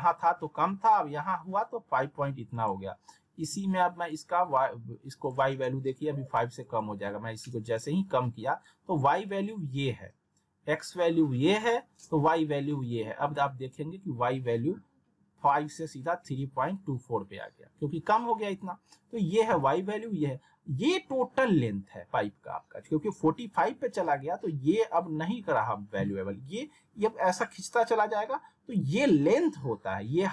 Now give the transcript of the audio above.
यहाँ था तो कम था, अब यहाँ हुआ तो 5 पॉइंट इतना हो गया। इसी में अब मैं इसको y वैल्यू देखिए अभी 5 से कम हो जाएगा। मैं इसी को जैसे ही कम किया तो y वैल्यू ये है, x वैल्यू ये है तो y वैल्यू ये है। अब आप देखेंगे कि y वैल्यू 5 से सीधा 3.24 पे आ गया क्योंकि कम हो गया इतना। तो ये है y वैल्यू, ये है, ये टोटल लेंथ है पाइप का आपका, क्योंकि 45 पे चला गया तो ये अब नहीं रहा वैल्यूएबल, ये ऐसा खिंचता चला जाएगा तो ये लेंथ होता है, ये